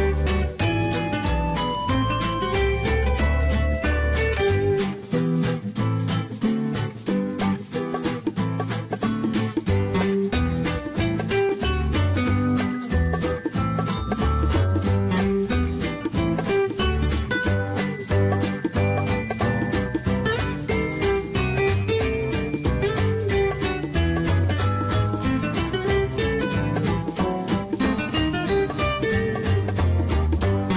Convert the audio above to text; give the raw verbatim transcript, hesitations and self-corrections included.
(no speech)